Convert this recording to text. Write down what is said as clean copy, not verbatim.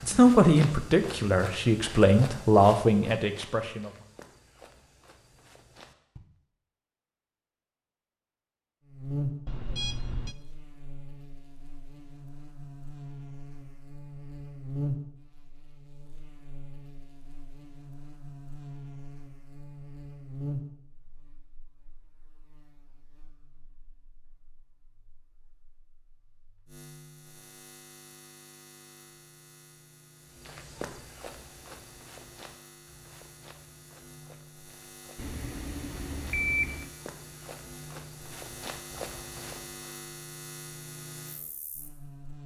It's nobody in particular, she explained, laughing at the expression of...